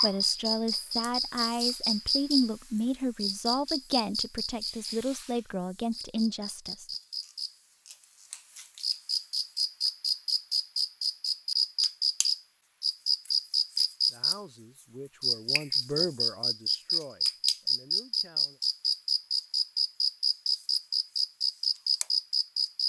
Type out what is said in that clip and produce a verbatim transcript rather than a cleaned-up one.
But Estrella's sad eyes and pleading look made her resolve again to protect this little slave girl against injustice. The houses, which were once Berber, are destroyed, and the new town